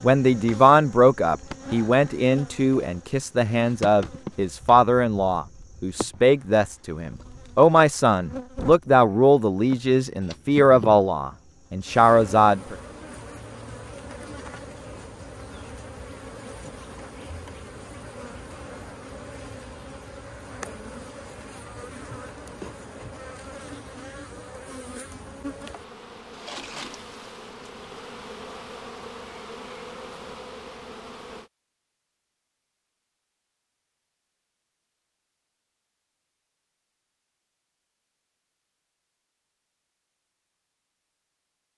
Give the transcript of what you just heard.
When the divan broke up, he went in to and kissed the hands of his father-in-law, who spake thus to him, O my son, look thou rule the lieges in the fear of Allah. And Shahrazad